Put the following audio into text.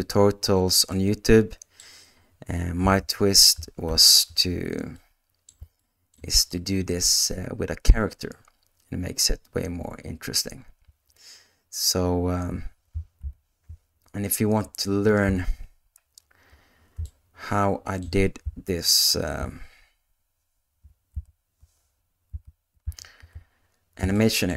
tutorials on YouTube. My twist was to do this with a character. It makes it way more interesting. So and if you want to learn how I did this animation